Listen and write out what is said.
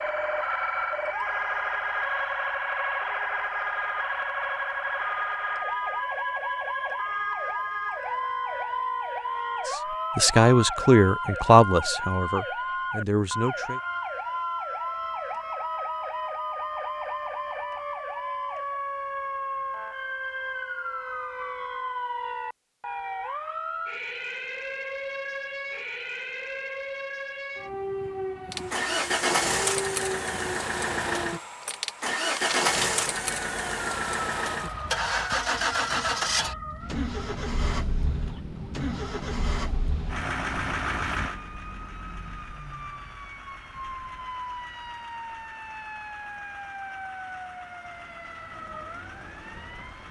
The sky was clear and cloudless, however, and there was no trace.